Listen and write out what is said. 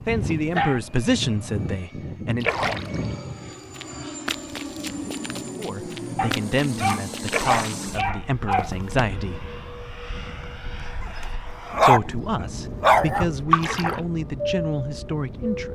Fancy the Emperor's position, said they, and they condemned him as the cause of the Emperor's anxiety. So to us, because we see only the general historic interest,